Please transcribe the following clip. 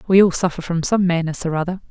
We all suffer from some madness or other.